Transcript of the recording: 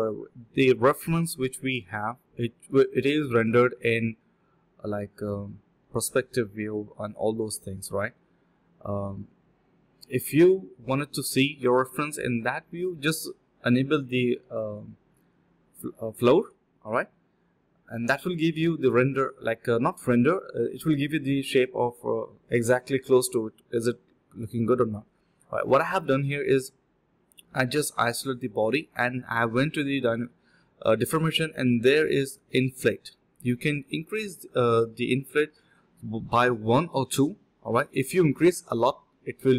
the reference which we have, it is rendered in like perspective view and all those things, right? If you wanted to see your reference in that view, just enable the floor, all right, and that will give you the render, like not render, it will give you the shape of exactly close to it. Is it looking good or not? All right, what I have done here is I just isolate the body and I went to the deformation, and there is inflate. You can increase the inflate by 1 or 2. All right, if you increase a lot, it will